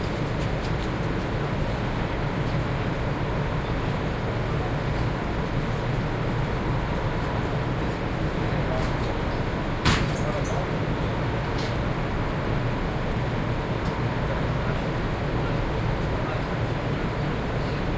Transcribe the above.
(no speech)